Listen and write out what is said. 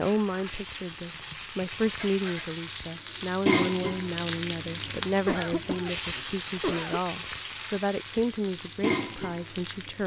My own mind pictured this, my first meeting with Alicia, now in one way, now in another, but never had I dreamed of her speaking to me at all, so that it came to me as a great surprise when she turned